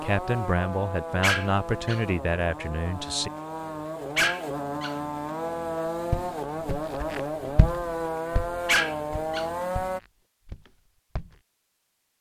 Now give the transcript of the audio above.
Captain Bramble had found an opportunity that afternoon to see.